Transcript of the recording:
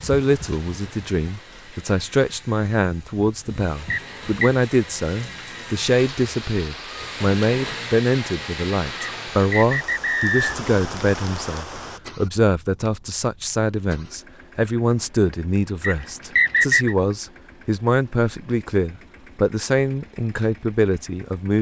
So little was it a dream that I stretched my hand towards the bell, but when I did so, the shade disappeared. My maid then entered with a light. Barrois, who wished to go to bed himself, observed that after such sad events, everyone stood in need of rest. As he was, his mind perfectly clear, but the same incapability of moving